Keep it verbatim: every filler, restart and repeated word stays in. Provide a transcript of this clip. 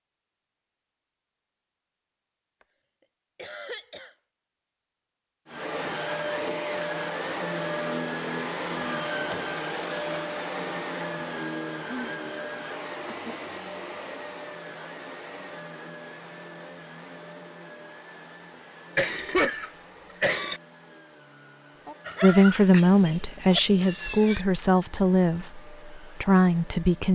Living for the moment as she had schooled herself to live, trying to be content.